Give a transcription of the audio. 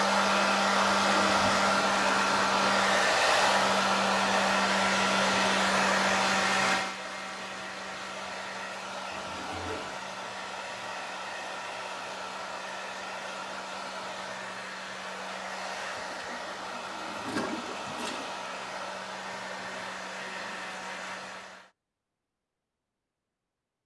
(no speech)